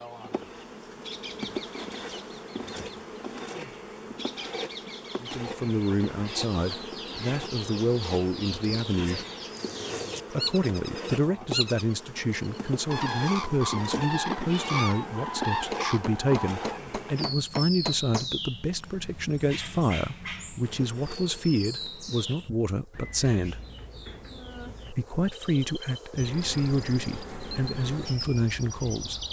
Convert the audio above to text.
Tamam. From the room outside, that of the well-hole into the avenue. Accordingly, the directors of that institution consulted many persons who were supposed to know what steps should be taken, and it was finally decided that the best protection against fire, which is what was feared, was not water but sand. Be quite free to act as you see your duty, and as your inclination calls.